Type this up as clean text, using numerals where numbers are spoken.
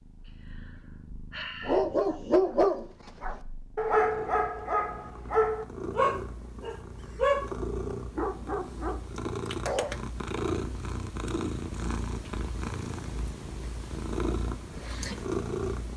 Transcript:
(no speech)